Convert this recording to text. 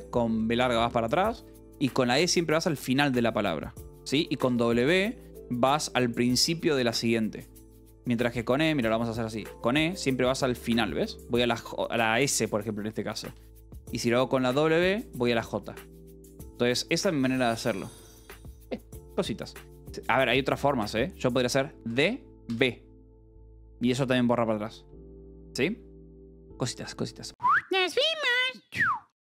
con B larga vas para atrás. Y con la E siempre vas al final de la palabra, ¿sí? Y con W vas al principio de la siguiente. Mientras que con E, mira, lo vamos a hacer así. Con E siempre vas al final, ¿ves? Voy a la S, por ejemplo, en este caso. Y si lo hago con la W, voy a la J. Entonces, esa es mi manera de hacerlo. Cositas. A ver, hay otras formas, ¿eh? Yo podría hacer D, B. Y eso también borra para atrás. ¿Sí? Cositas, cositas. ¡Nos vimos!